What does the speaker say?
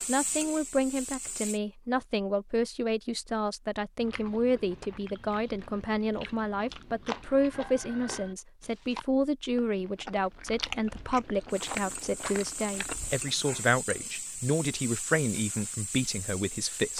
Nothing will bring him back to me. Nothing will persuade you stars that I think him worthy to be the guide and companion of my life, but the proof of his innocence, set before the jury which doubts it, and the public which doubts it to this day. Every sort of outrage, nor did he refrain even from beating her with his fist.